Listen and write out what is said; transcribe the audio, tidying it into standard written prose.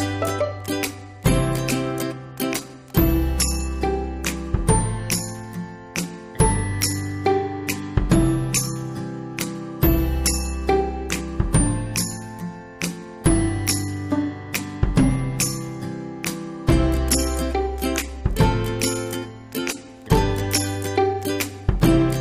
(no speech)